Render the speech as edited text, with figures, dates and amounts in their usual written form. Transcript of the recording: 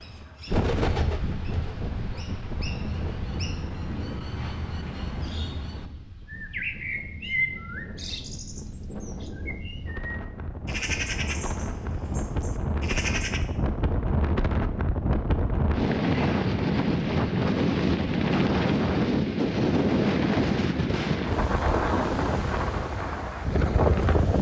(no speech)